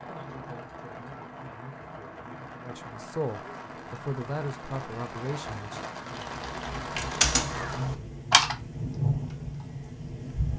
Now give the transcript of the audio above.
The soul before the latter's proper operation, which